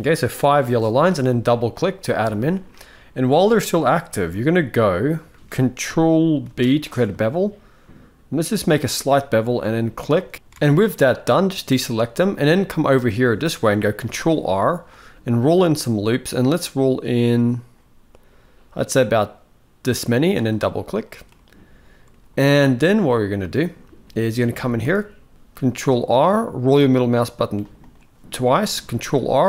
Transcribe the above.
Okay, so 5 yellow lines, and then double click to add them in. And while they're still active, you're gonna go Control B to create a bevel. Let's just make a slight bevel and then click. And with that done, just deselect them and then come over here this way and go Control R and roll in some loops. And let's roll in, I'd say about this many, and then double click. And then what you're gonna do is you're gonna come in here, Control R, roll your middle mouse button twice, Control R,